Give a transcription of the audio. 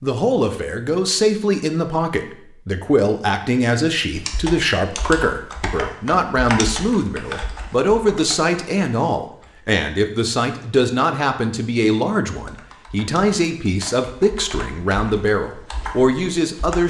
The whole affair goes safely in the pocket, the quill acting as a sheath to the sharp pricker, not round the smooth barrel, but over the sight and all. And if the sight does not happen to be a large one, he ties a piece of thick string round the barrel, or uses other